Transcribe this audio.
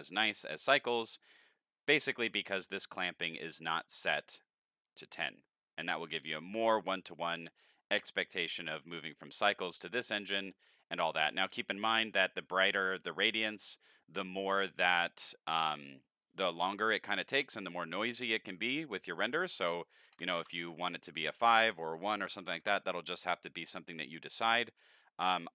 as nice as cycles, basically because this clamping is not set to 10. And that will give you a more one-to-one expectation of moving from cycles to this engine and all that. Now keep in mind that the brighter the radiance, the more that the longer it kind of takes and the more noisy it can be with your render. So, you know, if you want it to be a 5 or a 1 or something like that, that'll just have to be something that you decide.